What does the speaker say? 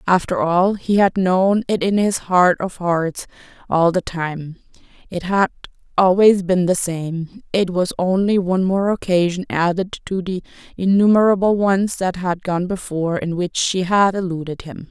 After all, he had known it in his heart of hearts all the time. It had always been the same. It was only one more occasion added to the innumerable ones that had gone before in which she had eluded him.